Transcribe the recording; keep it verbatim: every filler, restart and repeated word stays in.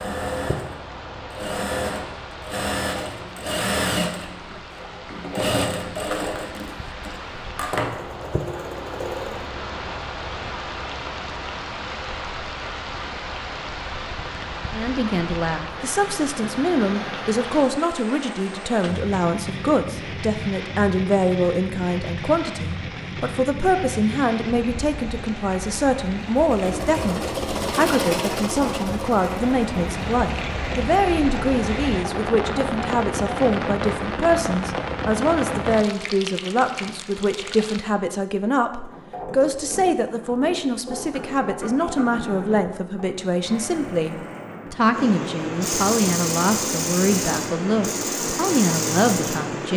And began to laugh. The subsistence minimum is of course not a rigidly determined allowance of goods, definite and invariable in kind and quantity, but for the purpose in hand it may be taken to comprise a certain, more or less definite, aggregate of consumption required for the maintenance of life. The varying degrees of ease with which different habits are formed by different persons, as well as the varying degrees of reluctance with which different habits are given up, goes to say that the formation of specific habits is not a matter of length of habituation simply. Talking of Janie, Pollyanna lost the worried, baffled look. Pollyanna loved the talk of Janie.